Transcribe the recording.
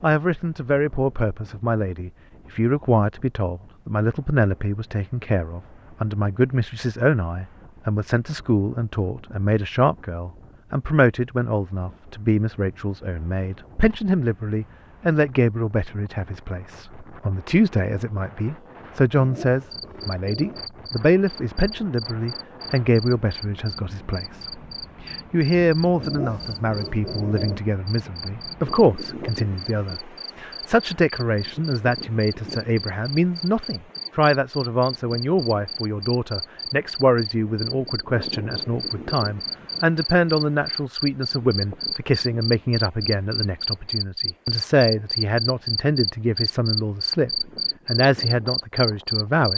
I have written to very poor purpose of my lady, if you require to be told that my little Penelope was taken care of, under my good mistress's own eye, and was sent to school and taught and made a sharp girl, and promoted when old enough to be Miss Rachel's own maid. Pension him liberally, and let Gabriel Betteridge have his place. On the Tuesday, as it might be, Sir John says, My lady, the bailiff is pensioned liberally, and Gabriel Betteridge has got his place. You hear more than enough of married people living together miserably. Of course, continued the other, such a declaration as that you made to Sir Abraham means nothing. Try that sort of answer when your wife or your daughter next worries you with an awkward question at an awkward time, and depend on the natural sweetness of women for kissing and making it up again at the next opportunity. And to say that he had not intended to give his son-in-law the slip, and as he had not the courage to avow